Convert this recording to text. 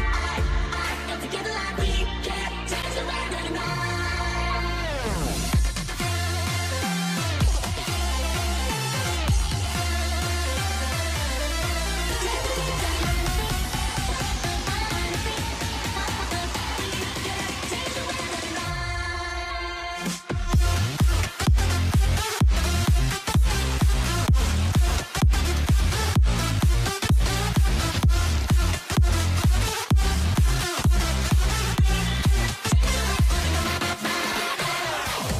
(no speech)